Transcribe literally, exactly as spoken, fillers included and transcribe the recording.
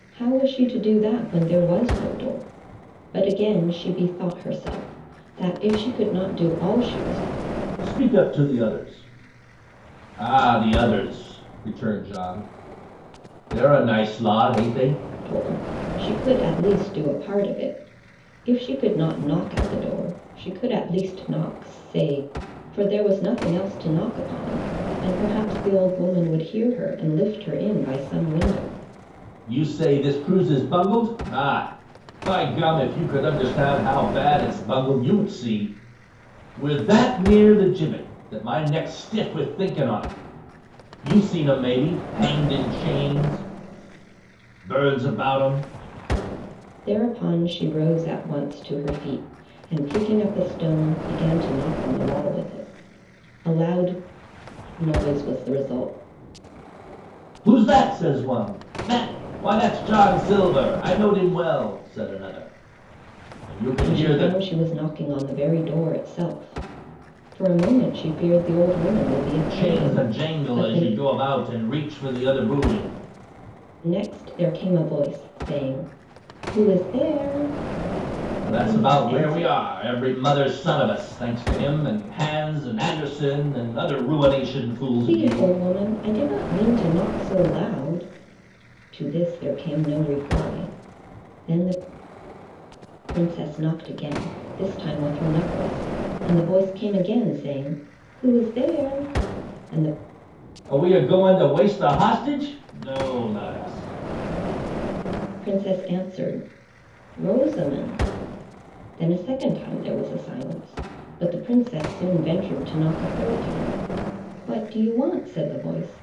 How was she to do that when there was no door? But again she bethought herself, that if she could not do all she was asked. Speak up to the others. Ah, the others, returned John. They're a nice lot, ain't they? She could at least do a part of it. If she could not knock at the door, she could at least knock, say, for there was nothing else to knock upon, and perhaps the old woman would hear her and lift her in by some window. You say this cruise is bungled? Ah, by gum, if you could understand how bad it's bungled, you'd see. We're that near the gibbet that my neck's stiff with thinking on it. You've seen 'em maybe, hanged in chains, birds about 'em. Thereupon she rose at once to her feet, and picking up a stone, began to knock on the wall with it. A loud noise was the result. Who's that? Says one. That? Why, that's John Silver. I knowed him well, said another. And you can and hear that. She was knocking on the very door itself. For a moment she feared the old woman would be in chains and jangle as you go about and reach for the other buoy. Next there came a voice saying, "Who is there?" Well, that's about where we are, every mother's son of us, thanks to him and Hans and Anderson and other ruination fools. Please, old woman, I did not mean to knock so loud. To this there came no reply. Then the princess knocked again, this time with her knuckles, and the voice came again saying, "Who is there?" And the Are we a going to waste a hostage? No, not us. Princess answered, "Rosamond." Then a second time there was a silence, but the princess soon ventured to knock a third time. "What do you want?" said the voice.